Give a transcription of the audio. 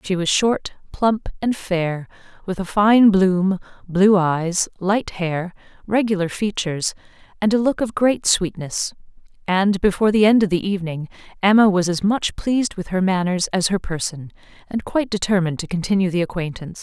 She was short, plump, and fair, with a fine bloom, blue eyes, light hair, regular features, and a look of great sweetness. And before the end of the evening, Emma was as much pleased with her manners as her person, and quite determined to continue the acquaintance.